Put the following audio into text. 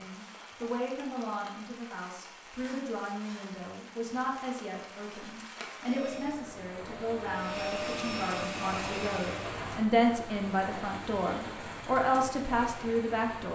The way from the lawn into the house, through the drawing-room window, was not as yet open, and it was necessary to go round by the kitchen garden on to the road, and thence in by the front door, or else to pass through the back door.